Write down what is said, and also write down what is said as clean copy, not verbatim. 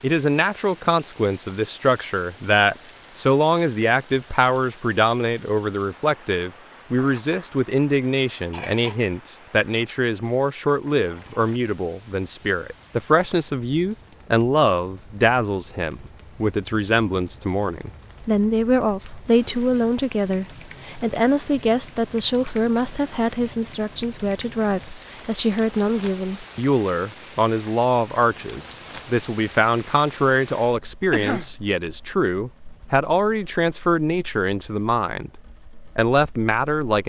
It is a natural consequence of this structure that, so long as the active powers predominate over the reflective, we resist with indignation any hint that nature is more short-lived or mutable than spirit. The freshness of youth and love dazzles him with its resemblance to morning. Then they were off, they two alone together, and Annesley guessed that the chauffeur must have had his instructions where to drive, as she heard none given. Euler, on his law of arches, this will be found contrary to all experience, yet is true, had already transferred nature into the mind, and left matter like